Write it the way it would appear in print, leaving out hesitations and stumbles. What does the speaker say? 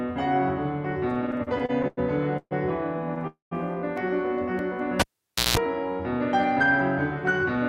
(no speech)